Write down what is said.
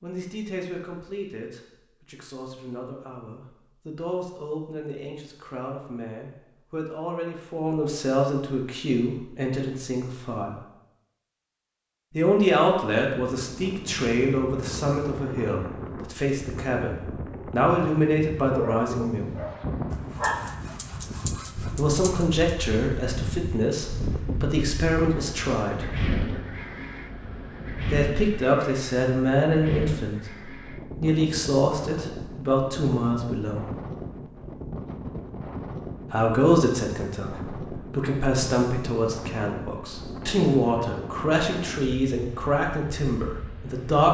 When these details were completed, which exhausted another hour, the door was opened, and the anxious crowd of men, who had already formed themselves into a queue, entered in single file. The only outlet was a steep trail over the summit of a hill that faced the cabin, now illuminated by the rising moon. There was some conjecture as to fitness, but the experiment was tried. They had picked up, they said, a man and an infant, nearly exhausted, about 2 miles below. "How goes it?" said Kentuck, looking past Stumpy towards the candle box. Rushing water, crashing trees, and crackling timber, and the dark